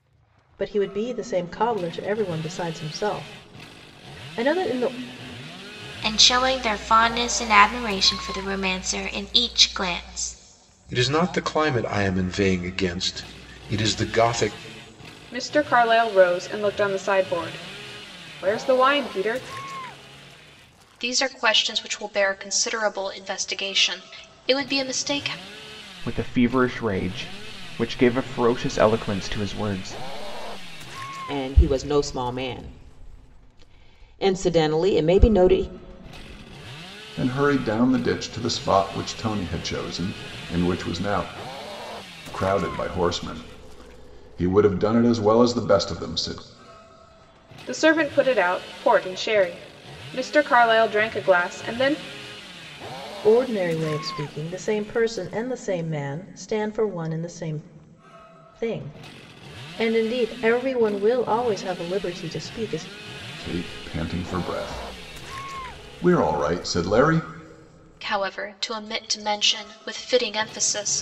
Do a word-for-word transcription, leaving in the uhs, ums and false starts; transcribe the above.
but he would be the same cobbler to everyone besides himself. I know that in the... and showing their fondness and admiration for the romancer in each glance. It is not the climate I am inveighing against. It is the Gothic... Mister Carlyle rose and looked on the sideboard. Where's the wine, Peter? These are questions which will bear considerable investigation. It would be a mistake. With a feverish rage, which gave a ferocious eloquence to his words. And he was no small man. Incidentally, it may be noted... and hurried down the ditch to the spot which Tony had chosen, and which was now crowded by horsemen. He would have done it as well as the best of them, said. The servant put it out, port and sherry. Mister Carlyle drank a glass, and then... Ordinary way of speaking, the same person and the same man stand for one and the same thing. And indeed, everyone will always have a liberty to speak as... Kate, panting for breath. We're all right, said Larry. However, to omit to mention, with fitting emphasis,